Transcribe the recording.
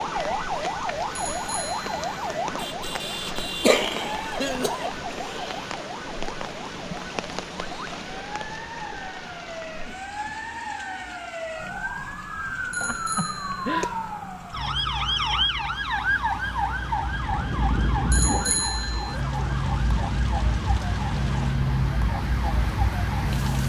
(no speech)